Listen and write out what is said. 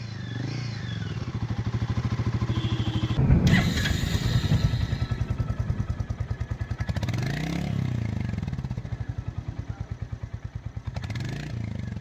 (no speech)